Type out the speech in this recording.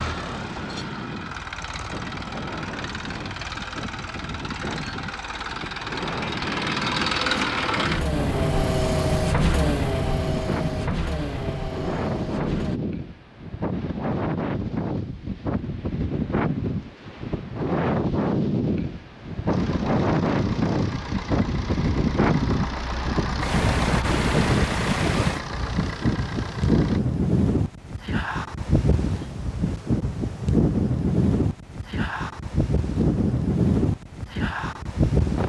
(no speech)